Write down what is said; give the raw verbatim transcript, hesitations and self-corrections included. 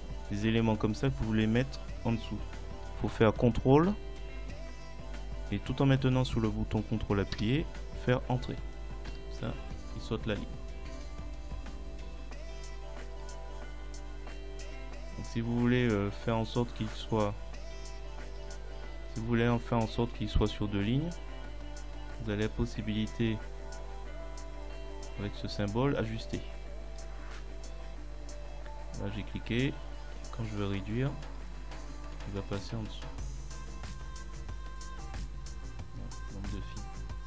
des éléments comme ça que vous voulez mettre en dessous. Il faut faire contrôle et tout en maintenant sur le bouton contrôle appuyé, faire entrer. Ça, il saute la ligne. Donc, si vous voulez euh, faire en sorte qu'il soit, si vous voulez en faire en sorte qu'il soit sur deux lignes, vous avez la possibilité avec ce symbole ajuster. Là j'ai cliqué, quand je veux réduire, il va passer en dessous. Nombre de fils.